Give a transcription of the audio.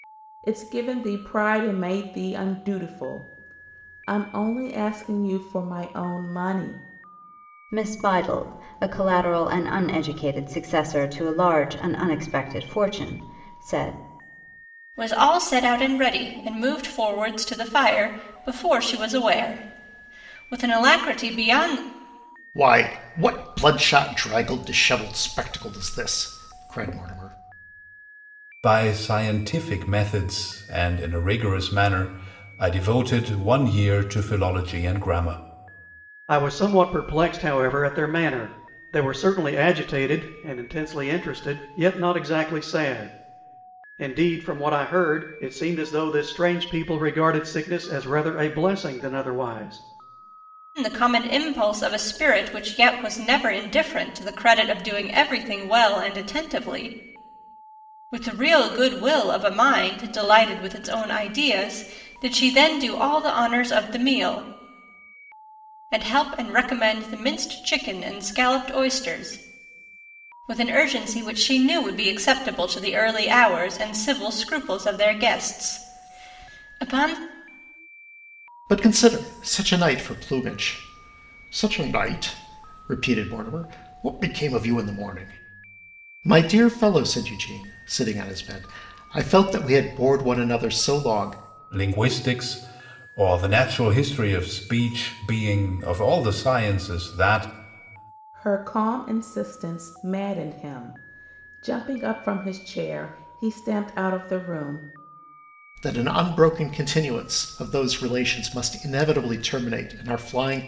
It's given thee pride and made thee undutiful. I'm only asking you for my own money." Miss Bydel, a collateral and uneducated successor to a large and unexpected fortune, said, "Was all set out and ready, and moved forwards to the fire before she was aware, with an alacrity beyond—" "Why, what bloodshot, draggled, dishevelled spectacle is this?" cried Mortimer. "By scientific methods and in a rigorous manner, I devoted 1 year to philology and grammar." I was somewhat perplexed, however, at their manner. They were certainly agitated and intensely interested, yet not exactly sad. Indeed, from what I heard, it seemed as though this strange people regarded sickness as rather a blessing than otherwise. "The common impulse of a spirit which yet was never indifferent to the credit of doing everything well and attentively, with the real good will of a mind delighted with its own ideas, did she then do all the honours of the meal, and help and recommend the minced chicken and scalloped oysters, with an urgency which she knew would be acceptable to the early hours and civil scruples of their guests. But consider, such a night for plumage." "Such a night?" repeated Mortimer. "What became of you in the morning?" "My dear fellow," said Eugene, sitting on his bed, "I felt that we had bored one another so long." Linguistics, or the natural history of speech, being, of all the sciences, that... Her calm insistence maddened him. Jumping up from his chair, he stamped out of the room. "That an unbroken continuance of those relations must inevitably terminate in our flying